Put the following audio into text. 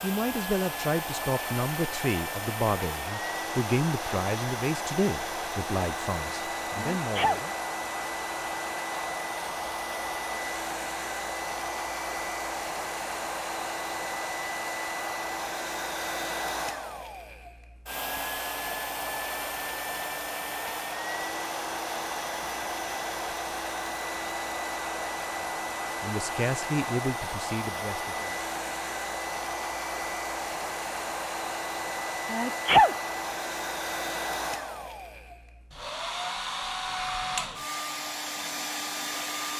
You might as well have tried to stop number 3 of the barbarian who gained the prize in the race today, replied Franz. And then moreover, and was scarcely able to proceed abreast of him.